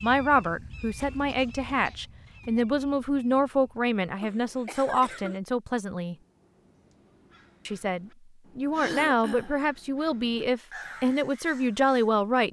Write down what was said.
My Robert, who set my egg to hatch, in the bosom of whose Norfolk raiment I have nestled so often and so pleasantly. She said, "You aren't now, but perhaps you will be if, and it would serve you jolly well right